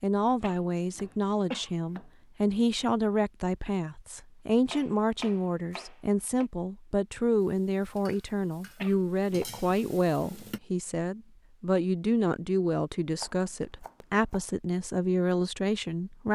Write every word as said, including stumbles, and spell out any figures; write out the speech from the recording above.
In all thy ways acknowledge him, and he shall direct thy paths. Ancient marching orders, and simple, but true and therefore eternal. You read it quite well, he said, but you do not do well to discuss it. Appositeness of your illustration